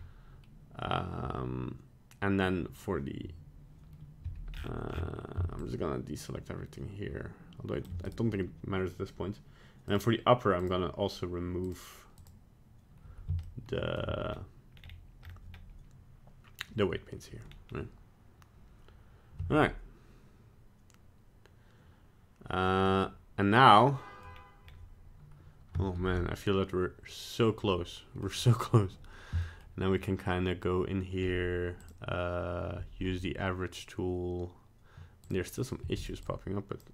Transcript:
And then for the, I'm just gonna deselect everything here, although I don't think it matters at this point. And then for the upper, I'm gonna also remove the weight paints here, right? All right. And now, oh man, I feel that we're so close. We're so close. Now we can kind of go in here, use the average tool. There's still some issues popping up, but